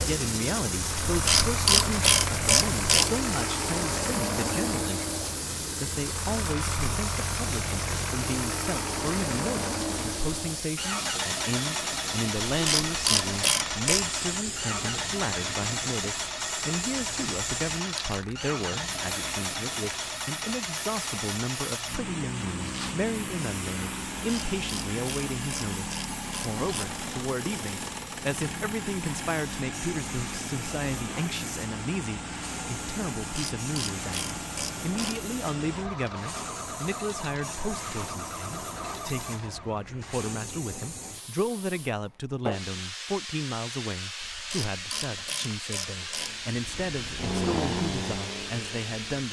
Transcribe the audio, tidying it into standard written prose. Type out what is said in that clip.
Yet in reality, those first listeners at the moment so much transcend the general interest that they always prevent the public interest from being felt or even noticed at posting stations, at inns, and in the landowner's smuggling. Maidservants had been flattered by his notice, and here too at the governor's party there were, as it seems with an inexhaustible number of pretty young women, married and unmarried, impatiently awaiting his notice. Moreover, toward evening, as if everything conspired to make Petersburg society anxious and uneasy, a terrible piece of news was added. Immediately on leaving the governor, Nicholas hired post horses and, taking his squadron quartermaster with him, drove at a gallop to the landowner 14 miles away, who had the stud, Chim said they, and instead of extolling Kutuzov as they had done